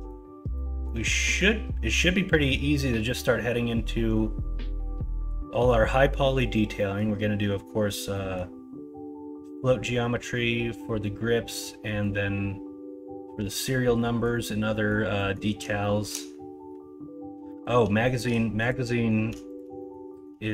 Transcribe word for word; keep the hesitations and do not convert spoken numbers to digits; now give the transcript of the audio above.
we should, it should be pretty easy to just start heading into all our high poly detailing. We're going to do, of course, uh, float geometry for the grips, and then for the serial numbers and other uh, decals. Oh, magazine, magazine